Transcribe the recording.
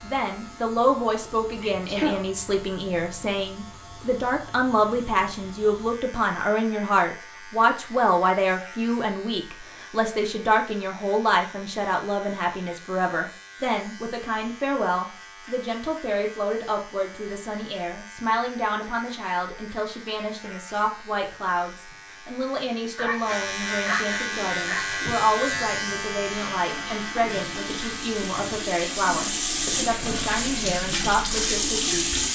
Then the low voice spoke again in Annie's sleeping ear, saying, "The dark unlovely passions you have looked upon are in your heart. Watch well while they are few and weak, lest they should darken your whole life and shut out love and happiness forever." Then, with a kind farewell, the gentle Fairy floated upward through the sunny air, smiling down upon the child until she vanished in the soft white clouds, and little Annie stood alone in her enchanted garden, where all was brightened with the radiant light, and fragrant with the perfume of her fairy flower. She lifted up her shining hair and softly kissed her cheek,